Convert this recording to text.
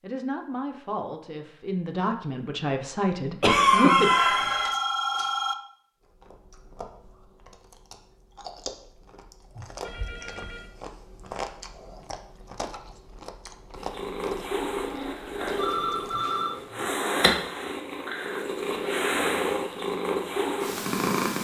It is not my fault if, in the document which I have cited,